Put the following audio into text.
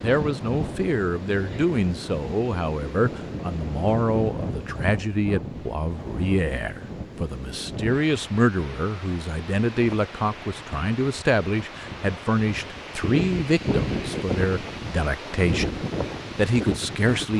There was no fear of their doing so, however, on the morrow of the tragedy at Poivrières, for the mysterious murderer whose identity Lecoq was trying to establish had furnished 3 victims for their delectation, that he could scarcely